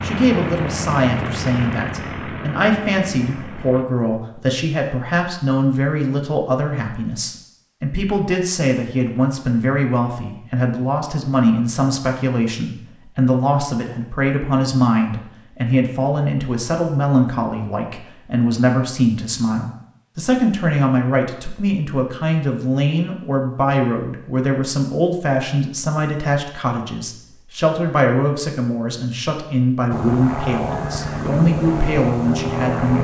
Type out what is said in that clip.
She gave a little sigh after saying that, and I fancied, poor girl, that she had perhaps known very little other happiness. And people did say that he had once been very wealthy, and had lost his money in some speculation, and the loss of it had preyed upon his mind, and he had fallen into a settled melancholy like, and was never seen to smile. The second turning on my right took me into a kind of lane or by-road, where there were some old-fashioned, semi-detached cottages, sheltered by a row of sycamores and shut in by wooden palings. They only grew paler when she had been